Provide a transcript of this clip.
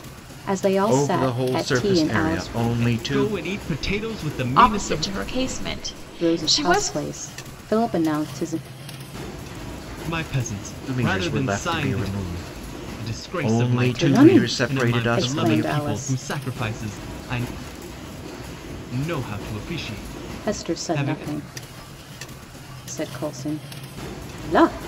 As they all sat at tea in Alice only to go and eat potatoes with the opposite to her casement. Rose's house place. Philip announced his... My peasants, rather than sign the disgrace of my 2 leaders separated us from other people whose sacrifices I know how to appreciate. Hester said nothing. Said Coulson. Luck.